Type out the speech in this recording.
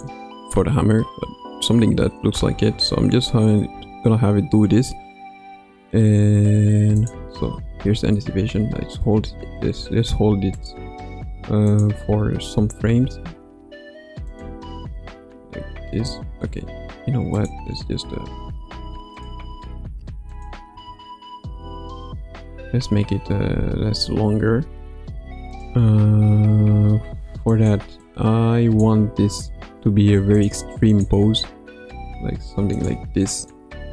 for the hammer, something that looks like it. So I'm just gonna have it do this. And so here's the anticipation. Let's hold this. Let's hold it for some frames like this. Okay, you know what? It's just let's make it less longer. For that, I want this to be a very extreme pose, like something like this.